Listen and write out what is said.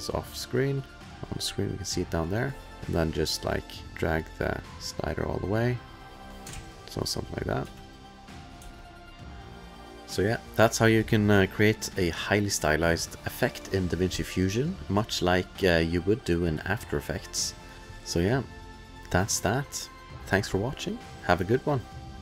It's off screen. On the screen we can see it down there. And then just like drag the slider all the way. So something like that. So yeah, that's how you can create a highly stylized effect in DaVinci Fusion, much like you would do in After Effects. So yeah, that's that. Thanks for watching. Have a good one.